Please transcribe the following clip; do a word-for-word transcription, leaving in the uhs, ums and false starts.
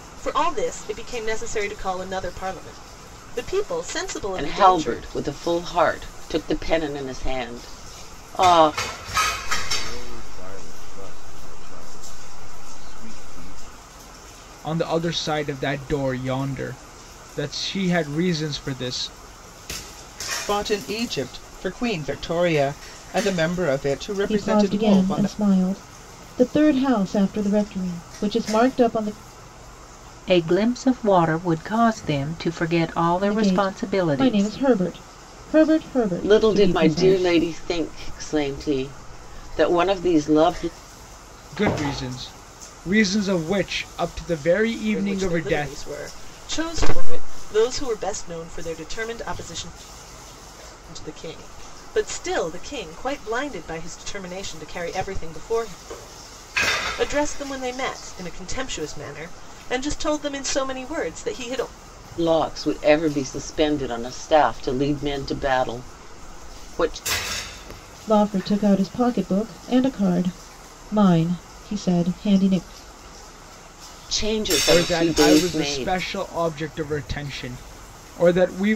For all this, it became necessary to call another Parliament. The people, sensible of and the danger... And Halbert, with a full heart, took the pennon in his hand. Ah... On the other side of that door yonder, that she had reasons for this. Fought in Egypt for Queen Victoria, and a member of it who represented Wolfe on the... He paused again and smiled. The third house after the rectory, which is marked up on the... A glimpse of water would cause them to forget all their responsibilities. My name is Herbert. Herbert Herbert. Little did my dear lady think, exclaimed he, that one of these lovely... Good reasons. Reasons of which, up to the very evening of her death, were, chose for it those who were best known for their determined opposition to the king. But still the king, quite blinded by his determination to carry everything before him, addressed them when they met in a contemptuous manner, and just told them in so many words that he had... Locks would ever be suspended on a staff to lead men to battle. Which... Lawford took out his pocketbook and a card. Mine, he said, handing it. Changes or that I was the special object of her attention, or that we